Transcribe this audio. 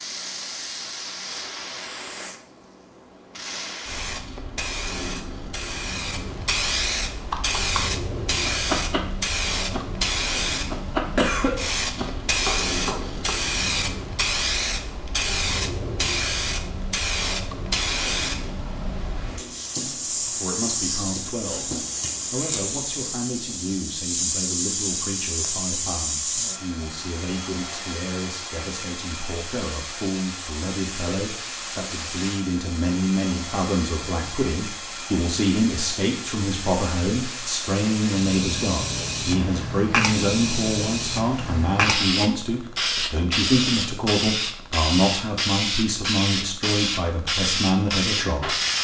Or it must be 12:30. However, what's your family to you, so you can play the liberal preacher of 5 pounds? You will see a vagrant, hilarious, devastating pauper, a full-blooded fellow that would bleed into many, many fathoms of black pudding. You will see him escape from his proper home, straying in your neighbour's garden. He has broken his own poor wife's heart, and now he wants to. Don't you think, Mr. Caudle, I'll not have my peace of mind destroyed by the best man that ever trod.